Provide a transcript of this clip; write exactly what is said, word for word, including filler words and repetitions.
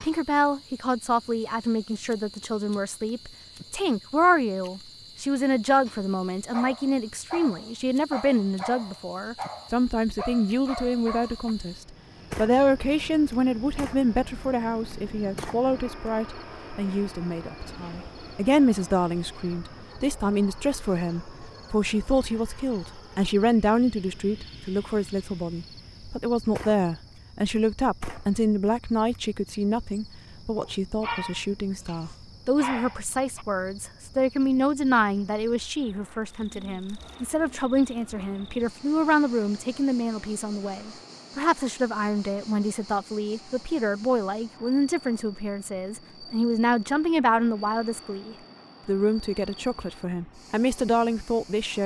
"Tinkerbell," he called softly after making sure that the children were asleep. "Tink, where are you?" She was in a jug for the moment, and liking it extremely. She had never been in a jug before. Sometimes the thing yielded to him without a contest, but there were occasions when it would have been better for the house if he had swallowed his pride and used a made-up tie. Again Missus Darling screamed, this time in distress for him, for she thought he was killed, and she ran down into the street to look for his little body. But it was not there, and she looked up, and in the black night she could see nothing but what she thought was a shooting star. Those were her precise words, so there can be no denying that it was she who first tempted him. Instead of troubling to answer him, Peter flew around the room, taking the mantelpiece on the way. "Perhaps I should have ironed it," Wendy said thoughtfully, but Peter, boy-like, was indifferent to appearances, and he was now jumping about in the wildest glee. The room to get a chocolate for him, and Mister Darling thought this showed